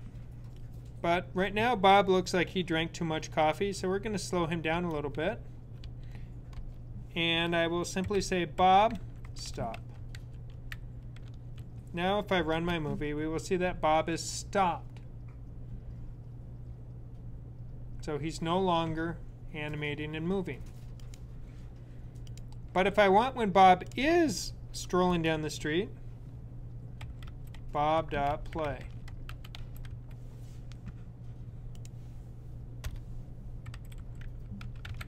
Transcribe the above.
But right now, Bob looks like he drank too much coffee, so we're going to slow him down a little bit. And I will simply say, Bob, stop. Now if I run my movie, we will see that Bob is stopped. So he's no longer animating and moving. But if I want when Bob is strolling down the street, Bob.play.